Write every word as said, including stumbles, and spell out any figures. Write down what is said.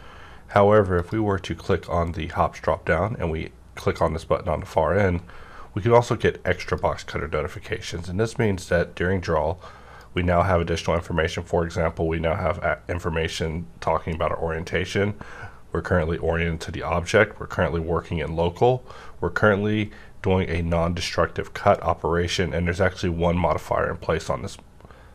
However, if we were to click on the hops drop down and we click on this button on the far end, we can also get extra box cutter notifications, and this means that during draw we now have additional information. For example, we now have information talking about our orientation. We're currently oriented to the object. We're currently working in local. We're currently doing a non-destructive cut operation, and there's actually one modifier in place on this